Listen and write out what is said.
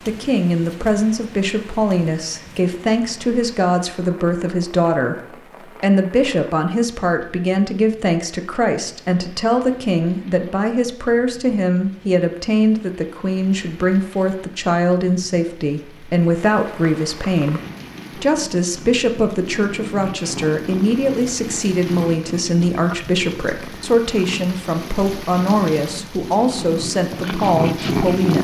The king, in the presence of Bishop Paulinus, gave thanks to his gods for the birth of his daughter. And the bishop, on his part, began to give thanks to Christ, and to tell the king that by his prayers to him he had obtained that the queen should bring forth the child in safety, and without grievous pain. Justus, bishop of the Church of Rochester, immediately succeeded Mellitus in the archbishopric, exhortation from Pope Honorius, who also sent the pall to Paulinus.